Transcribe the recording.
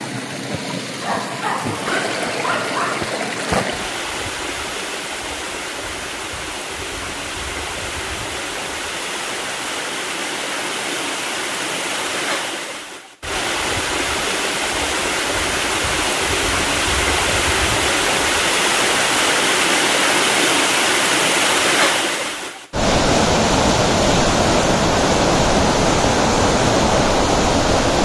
(no speech)